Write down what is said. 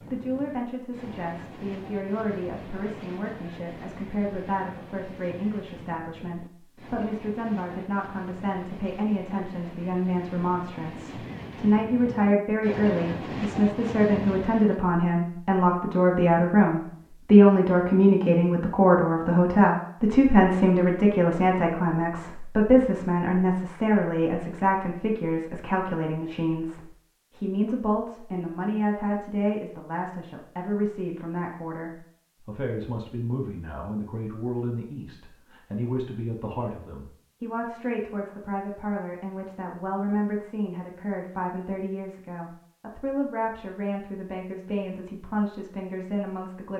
The jeweler ventured to suggest the inferiority of Parisian workmanship as compared with that of a first-rate English establishment, but Mr. Dunbar did not condescend to pay any attention to the young man's remonstrance. Tonight he retired very early, dismissed the servant who attended upon him, and locked the door of the outer room, the only door communicating with the corridor of the hotel. The 2 pence seemed a ridiculous anticlimax, but businessmen are necessarily as exact in figures as calculating machines. He means a bolt, and the money I've had today is the last I shall ever receive from that quarter. Affairs must be moving now in the great world in the East, and he wished to be at the heart of them. He walked straight towards the private parlor in which that well-remembered scene had occurred 35 years ago. A thrill of rapture ran through the banker's veins as he plunged his fingers in amongst the glittering